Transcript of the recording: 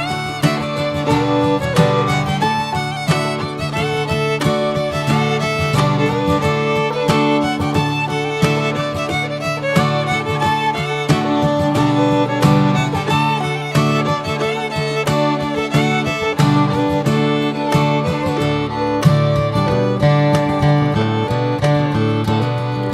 (no speech)